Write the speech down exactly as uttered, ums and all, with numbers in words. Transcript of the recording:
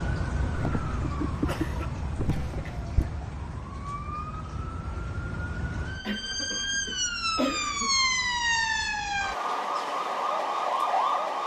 (no speech)